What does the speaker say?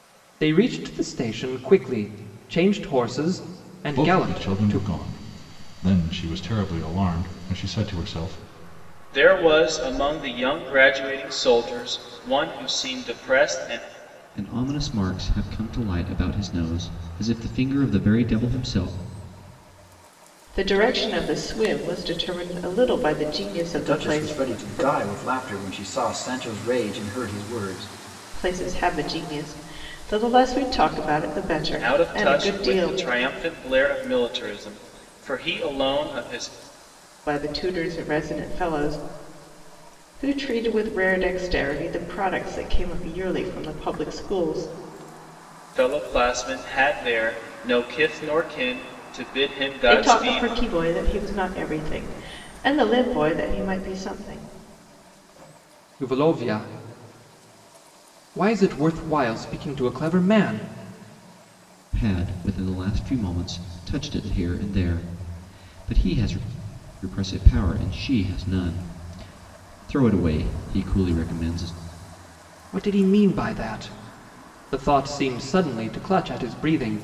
They reached the station quickly, changed horses, and galloped. The children were gone. Then she was terribly alarmed, and she said to herself, "There was among the young graduating soldiers one who seemed depressed and ominous marks have come to light about his nose, as if the finger of the very devil himself." The direction of the swim was determined a little by the genius of the place. The Duchess was ready to die with laughter when she saw Sancho's rage and heard his words. Places have a genius, though the less we talk about it, the better. Out of touch with the triumphant blare of militarism, for he alone of his by the tutors and resident fellows, who treated with rare dexterity the products that came up yearly from the public schools. Fellow-classmen had there no kith nor kin to bid him Godspeed. They taught the Perky boy that he was not everything, and the Lib boy that he might be something. Uvalovia, why is it worthwhile speaking to a clever man? Had, within the last few moments, touched it here and there, but he has repressive power, and she has none. Throw it away, he coolly recommends. What did he mean by that? The thought seemed suddenly to clutch at his breathing.